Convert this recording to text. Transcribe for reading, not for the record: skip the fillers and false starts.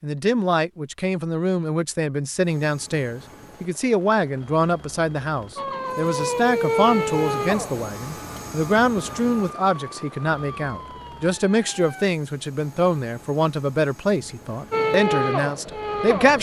In the dim light which came from the room in which they had been sitting downstairs, he could see a wagon drawn up beside the house. There was a stack of farm tools against the wagon, and the ground was strewn with objects he could not make out. Just a mixture of things which had been thrown there for want of a better place, he thought. Entered, announced, "They've captured